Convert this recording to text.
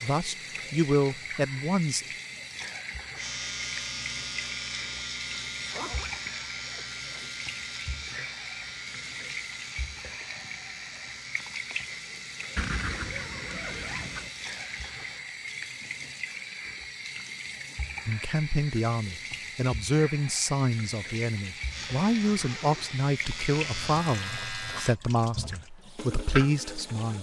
Thus, you will at once encamping the army and observing signs of the enemy. "Why use an ox knife to kill a fowl?" said the master, with a pleased smile.